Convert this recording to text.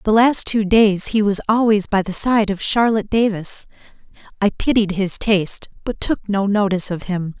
The last 2 days he was always by the side of Charlotte Davis. I pitied his taste, but took no notice of him.